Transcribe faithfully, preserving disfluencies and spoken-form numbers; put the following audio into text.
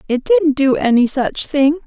It didn't do any such thing.